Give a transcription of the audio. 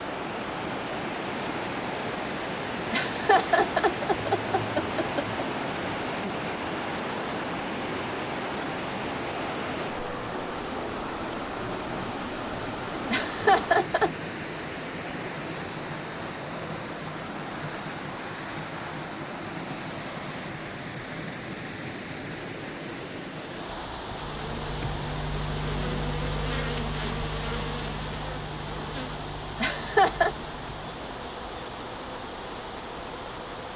(no speech)